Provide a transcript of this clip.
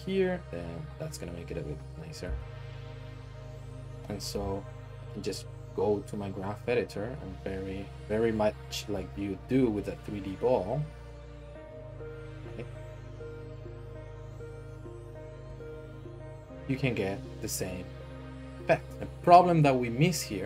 here, then that's gonna make it a bit nicer. And so I can just go to my graph editor and very much like you do with a 3D ball, right? You can get the same effect. The problem that we miss here